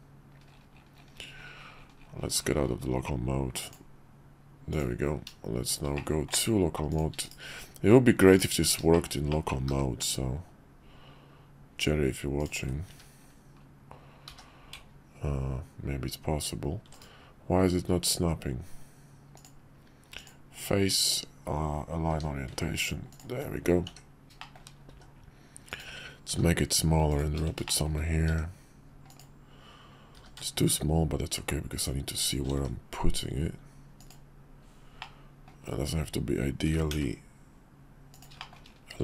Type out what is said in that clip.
Let's get out of the local mode. There we go. Let's now go to local mode. It would be great if this worked in local mode, so Jerry, if you're watching, maybe it's possible. Why is it not snapping? Face, align orientation. There we go. Let's make it smaller and drop it somewhere here. It's too small, but that's okay because I need to see where I'm putting it. It doesn't have to be ideally